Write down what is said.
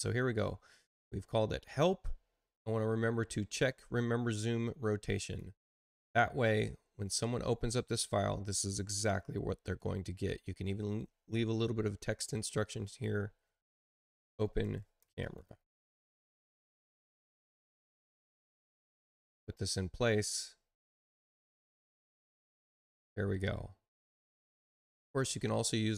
So here we go. We've called it help. I want to remember to check remember zoom rotation. That way, when someone opens up this file, this is exactly what they're going to get. You can even leave a little bit of text instructions here. Open camera. Put this in place. There we go. Of course, you can also use